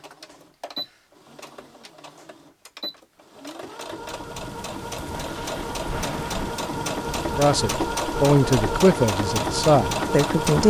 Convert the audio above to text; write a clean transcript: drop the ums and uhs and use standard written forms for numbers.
Across it, owing to the cliff edges at the side. There could be